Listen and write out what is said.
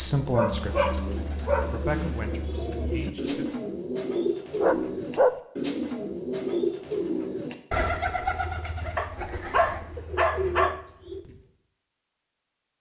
Simple inscription. Rebecca Winters, aged 50.